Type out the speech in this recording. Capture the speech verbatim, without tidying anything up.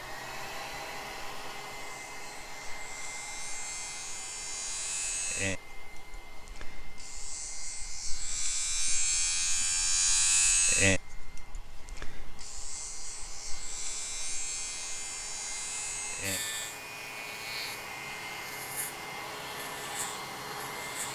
Eh. Eh. Eh.